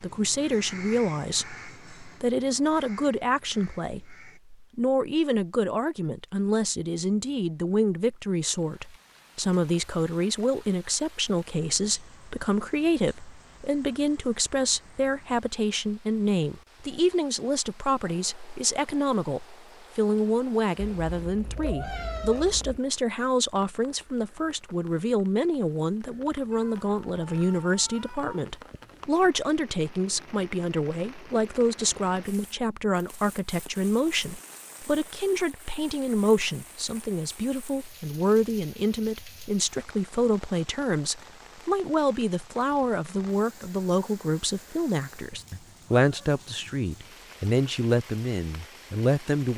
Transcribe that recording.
The Crusader should realize that it is not a good action play, nor even a good argument unless it is indeed the winged victory sort. Some of these coteries will, in exceptional cases, become creative and begin to express their habitation and name. The evening's list of properties is economical, filling one wagon rather than 3. The list of Mr. Howe's offerings from the first would reveal many a one that would have run the gauntlet of a university department. Large undertakings might be underway, like those described in the chapter on Architecture in Motion. But a kindred painting in motion, something as beautiful and worthy and intimate in strictly photoplay terms, might well be the flower of the work of the local groups of film actors. Glanced up the street, and then she let them in, and left them to